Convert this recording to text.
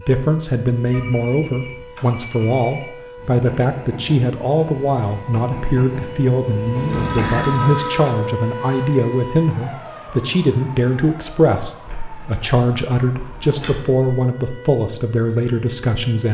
Difference had been made, moreover, once for all, by the fact that she had all the while not appeared to feel the need of rebutting his charge of an idea within her that she didn't dare to express, a charge uttered just before one of the fullest of their later discussions ended.